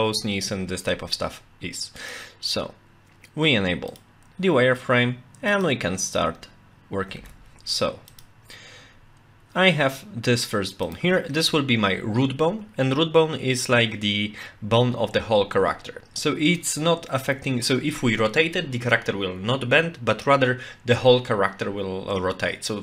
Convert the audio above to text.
toes, knees, and this type of stuff is. So we enable the wireframe and we can start working. So I have this first bone here. This will be my root bone, and root bone is like the bone of the whole character. So it's not affecting, so if we rotate it, the character will not bend, but rather the whole character will rotate. So